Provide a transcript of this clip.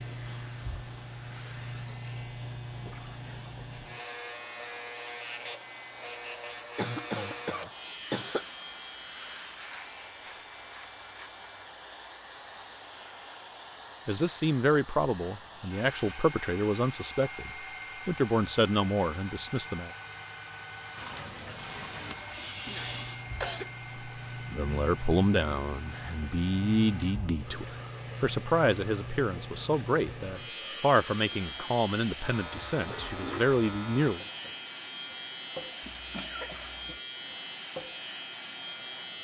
As this seemed very probable, and the actual perpetrator was unsuspected, Winterbourne said no more, and dismissed the matter. "Then let her pull him down, and be d to her." Her surprise at his appearance was so great that, far from making a calm and independent descent, she was very nearly.